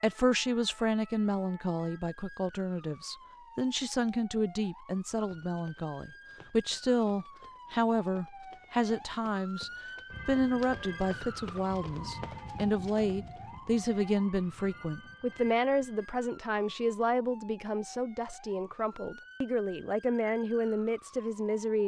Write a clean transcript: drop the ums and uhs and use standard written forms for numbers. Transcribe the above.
At first she was frantic and melancholy by quick alternatives. Then she sunk into a deep and settled melancholy, which still, however, has at times been interrupted by fits of wildness, and of late, these have again been frequent. With the manners of the present time, she is liable to become so dusty and crumpled, eagerly, like a man who in the midst of his miseries